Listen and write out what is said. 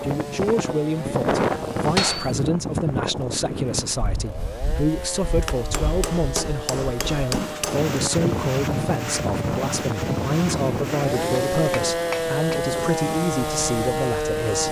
George William Fulton, Vice President of the National Secular Society, who suffered for 12 months in Holloway Jail for the so-called offence of blasphemy. Lines are provided for the purpose, and it is pretty easy to see what the letter is.